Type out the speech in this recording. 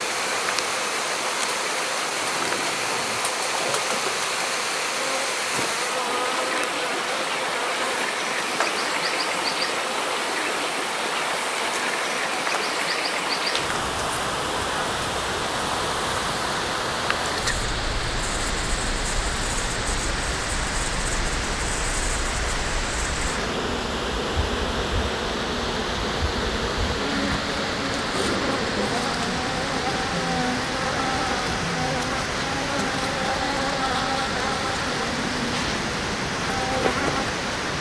(no speech)